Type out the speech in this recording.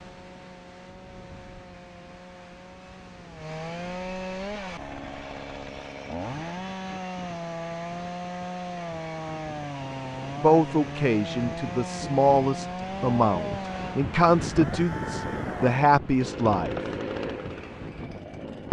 Both occasion to the smallest amount and constitutes the happiest life.